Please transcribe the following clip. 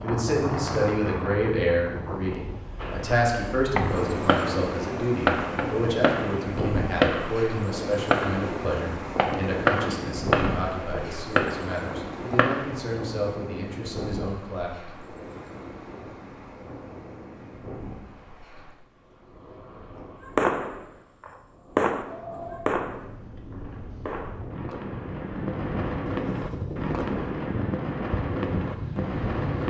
He would sit in his study with a grave air, reading, a task he first imposed upon himself as a duty, but which afterwards became a habit affording him a special kind of pleasure, and a consciousness of being occupied with serious matters. He did not concern himself with the interests of his own class.